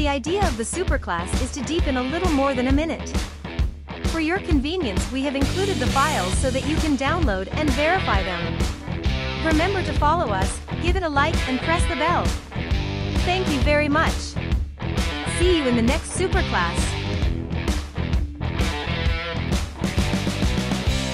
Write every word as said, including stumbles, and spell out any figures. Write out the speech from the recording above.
The idea of the superclass is to deep in a little more than a minute. For your convenience, we have included the files so that you can download and verify them. Remember to follow us, give it a like and press the bell. Thank you very much. See you in the next superclass.